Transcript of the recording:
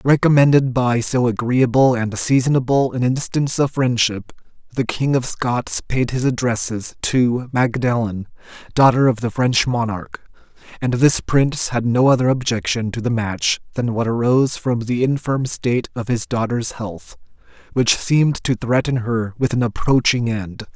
recommended by so agreeable and seasonable an instance of friendship, the King of Scots paid his addresses to Magdalen, daughter of the French monarch, and this prince had no other objection to the match than what arose from the infirm state of his daughter's health, which seemed to threaten her with an approaching end.